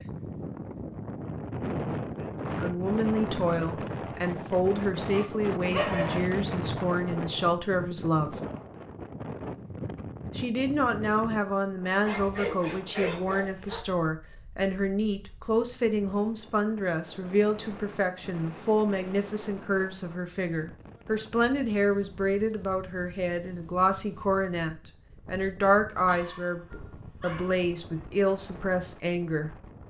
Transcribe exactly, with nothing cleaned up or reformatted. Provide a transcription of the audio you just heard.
unwomanly toil, and fold her safely away from jeers and scorn in the shelter of his love. She did not now have on the man's overcoat which he had worn at the store, and her neat, close-fitting homespun dress revealed to perfection the full, magnificent curves of her figure. Her splendid hair was braided about her head in a glossy coronet, and her dark eyes were ablaze with ill-suppressed anger.